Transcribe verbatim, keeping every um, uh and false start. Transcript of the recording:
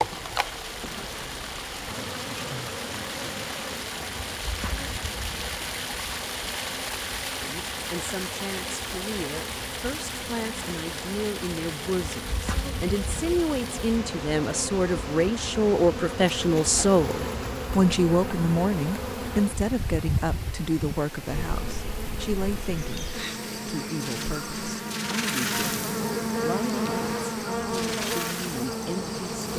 And some chance career first plants an idea in their bosoms and insinuates into them a sort of racial or professional soul. When she woke in the morning, instead of getting up to do the work of the house, she lay thinking, to evil purpose.